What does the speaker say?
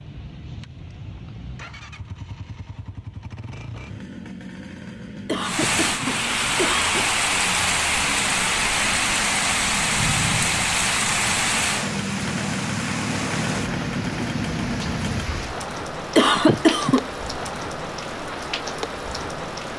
(no speech)